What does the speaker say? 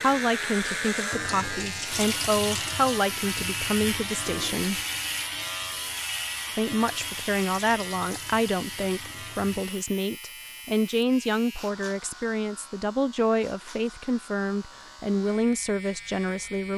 How like him to think of the coffee, and oh, how like him to be coming to the station. "Ain't much for carrying all that along, I don't think," grumbled his mate, and Jane's young porter experienced the double joy of faith confirmed and willing service generously rewarded.